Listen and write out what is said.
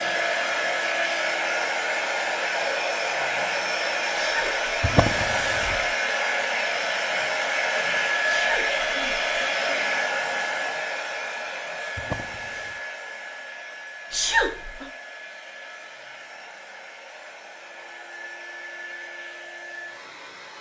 Shoo!